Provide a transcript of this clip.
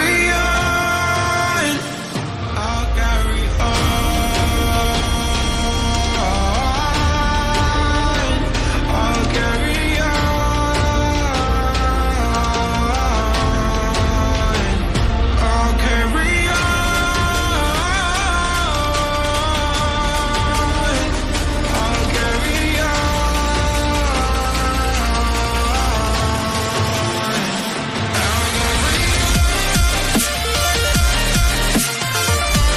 (no speech)